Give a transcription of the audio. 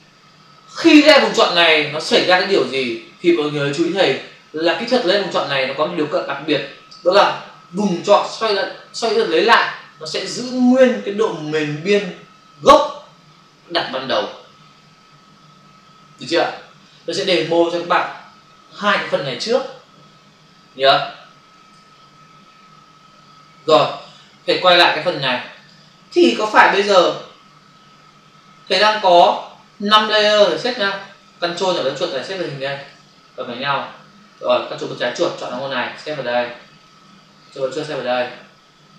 Khi lên vòng chọn này nó xảy ra cái điều gì thì mọi người chú ý thầy là kỹ thuật lên vòng chọn này nó có một điều kiện đặc biệt, đó là vùng chọn xoay lấy lại nó sẽ giữ nguyên cái độ mềm biên gốc đặt ban đầu, được chưa? Tôi sẽ demo cho các bạn hai cái phần này trước nhớ. Rồi thầy quay lại cái phần này thì có phải bây giờ thầy đang có 5 layer để xếp nha, Ctrl nhỏ dấu chuột để xếp hình đây và với nhau. Rồi Ctrl chuột trái chuột chọn nó này xếp vào đây, chuột xếp vào đây.